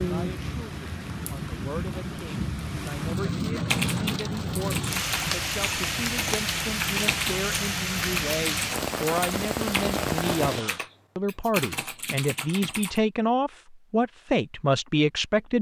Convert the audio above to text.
I assure you, on the word of a king, I never did receive any force that shall proceed against them in a fair and easy way, for I never meant any other party. And if these be taken off, what fate must be expected